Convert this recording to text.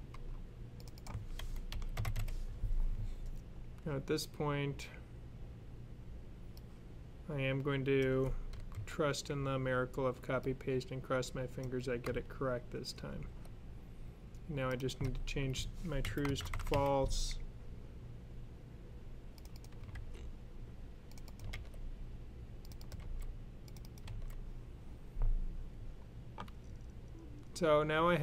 Now at this point, I am going to trust in the miracle of copy paste and cross my fingers I get it correct this time. Now I just need to change my trues to false. So now I